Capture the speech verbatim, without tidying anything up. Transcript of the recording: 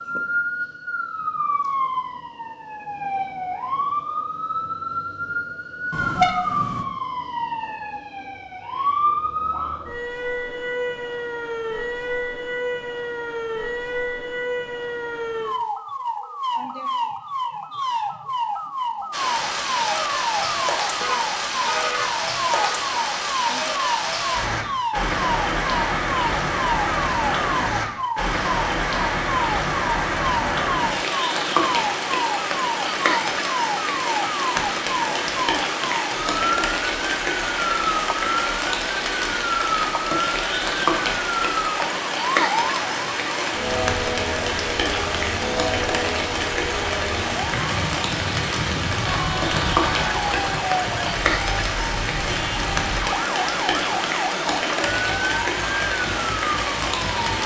(no speech)